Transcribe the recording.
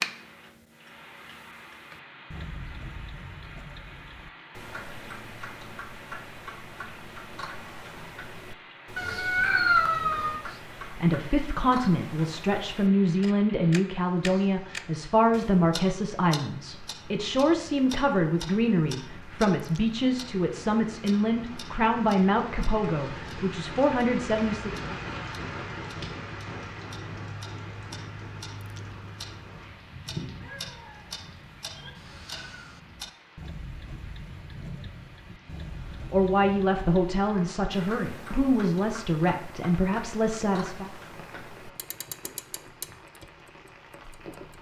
And a fifth continent will stretch from New Zealand and New Caledonia as far as the Marquesas Islands. Its shores seem covered with greenery, from its beaches to its summits inland, crowned by Mount Kapogo, which is 476. Or why he left the hotel in such a hurry. Who was less direct and perhaps less satisfied?